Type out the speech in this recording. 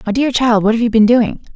My dear child, what have you been doing?